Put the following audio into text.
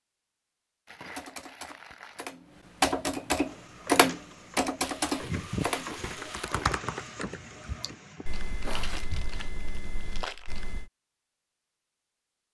(no speech)